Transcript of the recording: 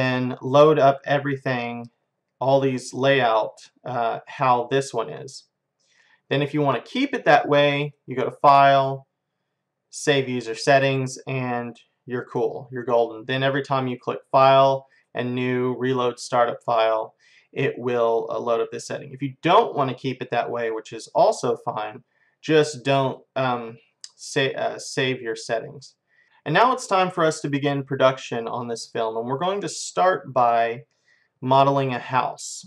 and load up everything, all these layout, how this one is. Then if you want to keep it that way, you go to File, Save User Settings, and you're cool. You're golden. Then every time you click File and New, Reload Startup File, it will load up this setting. If you don't want to keep it that way, which is also fine, just don't save your settings. And now it's time for us to begin production on this film, and we're going to start by modeling a house.